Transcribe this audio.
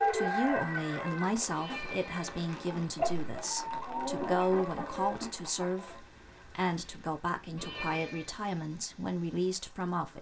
To you only and myself it has been given to do this, to go when called to serve, and to go back into quiet retirement when released from office.